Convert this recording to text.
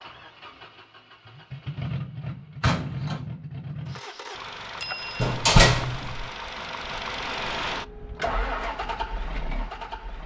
(no speech)